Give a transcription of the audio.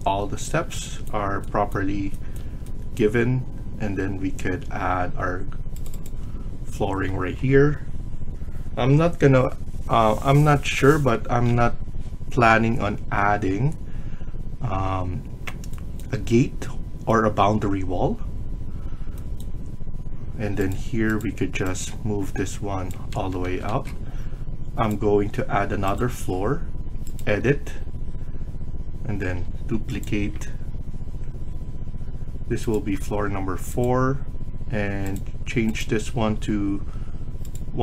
all the steps are properly given, and then we could add our flooring right here. I'm not sure, but I'm not planning on adding a gate or a boundary wall. And then here we could just move this one all the way up. I'm going to add another floor, edit, and then duplicate. This will be floor number 4, and change this one to